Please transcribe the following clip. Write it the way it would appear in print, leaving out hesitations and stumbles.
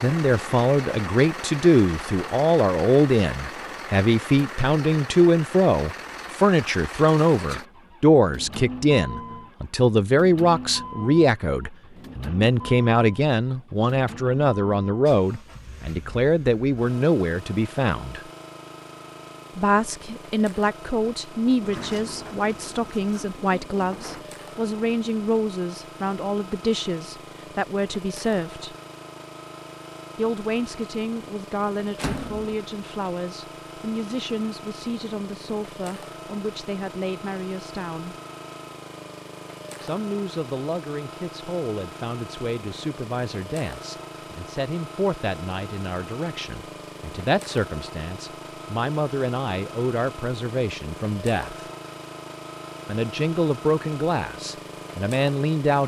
Then there followed a great to-do through all our old inn, heavy feet pounding to and fro, furniture thrown over, doors kicked in, until the very rocks re-echoed, and the men came out again, one after another on the road, and declared that we were nowhere to be found. Basque, in a black coat, knee-breeches, white stockings and white gloves, was arranging roses round all of the dishes that were to be served. The old wainscoting was garlanded with foliage and flowers. The musicians were seated on the sofa on which they had laid Marius down. Some news of the lugger in Kit's Hole had found its way to Supervisor Dance, and set him forth that night in our direction, and to that circumstance my mother and I owed our preservation from death. And a jingle of broken glass, and a man leaned out